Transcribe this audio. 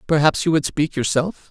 Perhaps you would speak yourself?